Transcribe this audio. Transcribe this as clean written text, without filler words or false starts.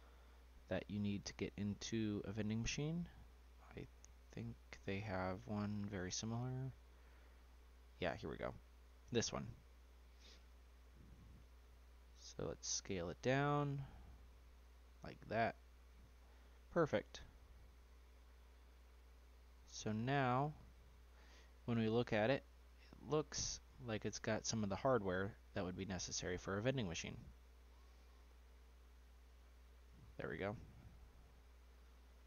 that you need to get into a vending machine. I think they have one very similar. Yeah, here we go. This one. So let's scale it down like that. Perfect. So now, when we look at it, it looks like it's got some of the hardware that would be necessary for a vending machine. There we go.